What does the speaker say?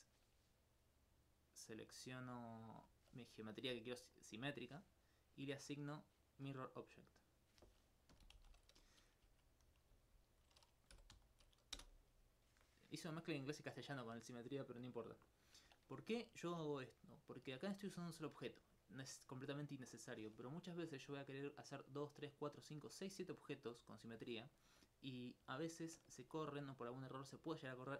selecciono mi geometría que quiero simétrica y le asigno Mirror Object. Hice una mezcla de inglés y castellano con el simetría, pero no importa. ¿Por qué yo hago esto? Porque acá estoy usando un solo objeto. No es completamente innecesario, pero muchas veces yo voy a querer hacer 2, 3, 4, 5, 6, 7 objetos con simetría y a veces se corren o por algún error se puede llegar a correr